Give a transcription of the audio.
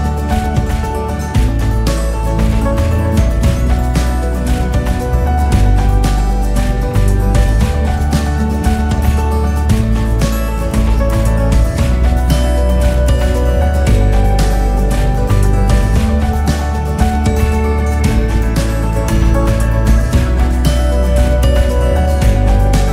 (no speech)